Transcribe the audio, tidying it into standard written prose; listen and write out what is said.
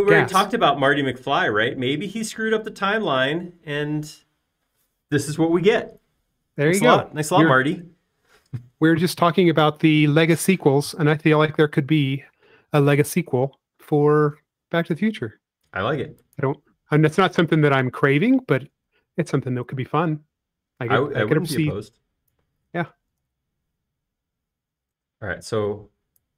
We already talked about Marty McFly, right? Maybe he screwed up the timeline, and this is what we get. There you go. Nice a lot, Marty. We're just talking about the Lego sequels, and I feel like there could be a Lego sequel for Back to the Future. I like it. And it's not something that I'm craving, but it's something that could be fun. I wouldn't be opposed. Yeah. All right, so